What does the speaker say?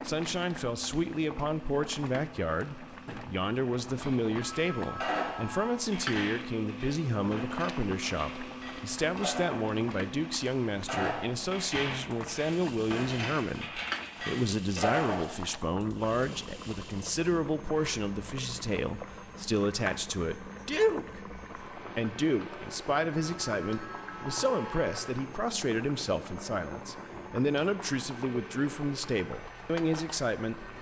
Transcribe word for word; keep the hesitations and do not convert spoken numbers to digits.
Sunshine fell sweetly upon porch and backyard. Yonder was the familiar stable, and from its interior came the busy hum of a carpenter's shop, established that morning by Duke's young master in association with Samuel Williams and Herman. It was a desirable fishbone, large, with a considerable portion of the fish's tail still attached to it. "Duke!" And Duke, in spite of his excitement, was so impressed that he prostrated himself in silence, and then unobtrusively withdrew from the stable. Knowing his excitement,